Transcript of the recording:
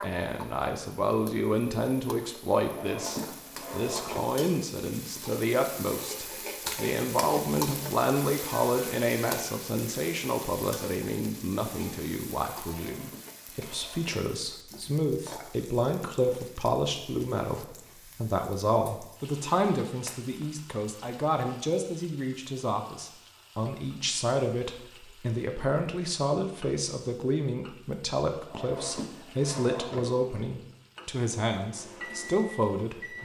And I suppose you intend to exploit this coincidence to the utmost. The involvement of Lanley College in a mess of sensational publicity means nothing to you, I presume. It was featureless, smooth, a blind cliff of polished blue metal. And that was all. With the time difference to the East Coast, I got him just as he reached his office. On each side of it, in the apparently solid face of the gleaming metallic cliffs, a slit was opening. To his hands, still folded,